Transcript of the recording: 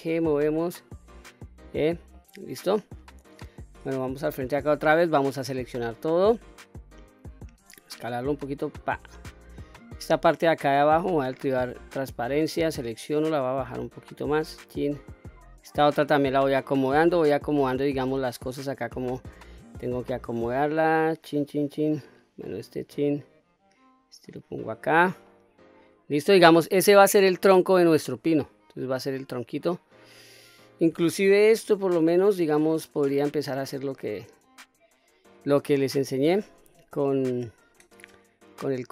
que movemos. Listo. Bueno, vamos al frente acá otra vez. Vamos a seleccionar todo. Escalarlo un poquito. Esta parte de acá de abajo voy a activar transparencia. Selecciono, la voy a bajar un poquito más. Esta otra también la voy acomodando. Voy acomodando, digamos, las cosas acá como tengo que acomodarla. Bueno, este lo pongo acá. Listo, digamos, ese va a ser el tronco de nuestro pino. Entonces va a ser el tronquito. Inclusive esto, por lo menos, digamos, podría empezar a hacer lo que les enseñé con el